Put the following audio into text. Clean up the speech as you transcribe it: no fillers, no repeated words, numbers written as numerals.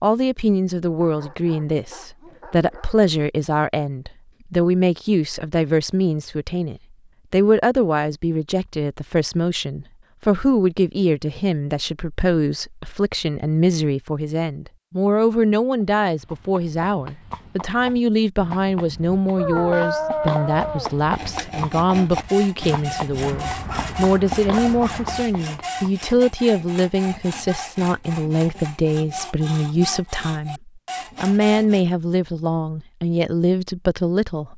All the opinions of the world agree in this, that pleasure is our end, though we make use of diverse means to attain it. They would otherwise be rejected at the first motion. For who would give ear to him that should propose affliction and misery for his end? Moreover, no one dies before his hour. The time you leave behind was no more yours than that was lapsed and gone before you came into the world. Nor does it any more concern you. The utility of living consists not in the length of days, but in the use of time. A man may have lived long, and yet lived but a little.